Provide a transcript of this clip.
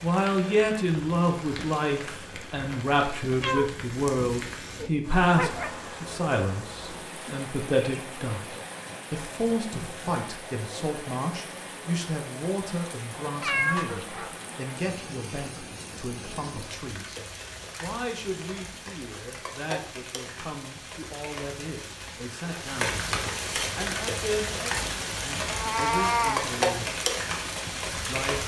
While yet in love with life and raptured with the world, he passed to silence and pathetic death. If forced to fight in a salt marsh, you should have water and grass near it, then get your back to a clump of trees. Why should we fear that which will come to all that is? They sat down and at this life